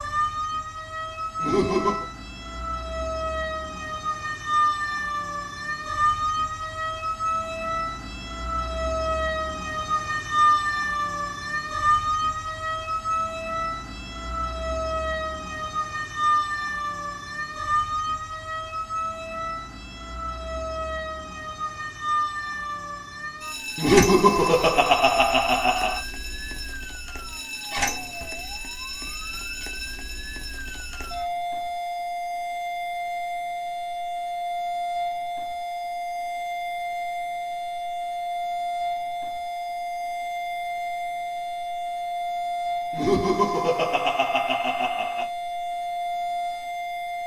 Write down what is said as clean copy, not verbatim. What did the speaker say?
(no speech)